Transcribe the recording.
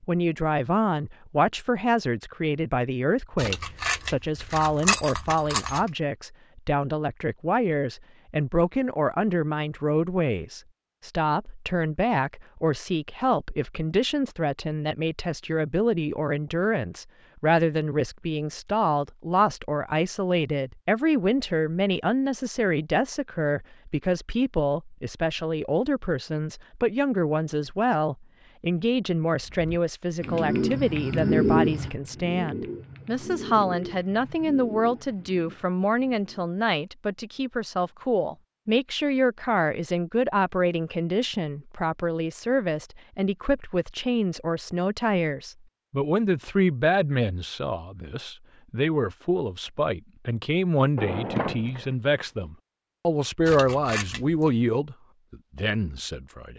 When you drive on, watch for hazards created by the earthquake, such as fallen or falling objects, downed electric wires, and broken or undermined roadways. Stop, turn back, or seek help if conditions threaten that may test your ability or endurance, rather than risk being stalled, lost, or isolated. Every winter, many unnecessary deaths occur because people, especially older persons, but younger ones as well, engage in more strenuous physical activity than their bodies can stand. Mrs. Holland had nothing in the world to do from morning until night but to keep herself cool. Make sure your car is in good operating condition, properly serviced, and equipped with chains or snow tires. But when the 3 bad men saw this, they were full of spite, and came one day to tease and vex them. "All will spare our lives, we will yield." Then said Friday,